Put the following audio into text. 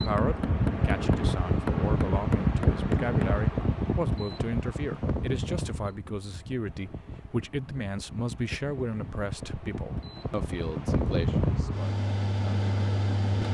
Parrot, catching the sound of a word belonging to his vocabulary, was moved to interfere. It is justified because the security which it demands must be shared with an oppressed people. Fields and glaciers.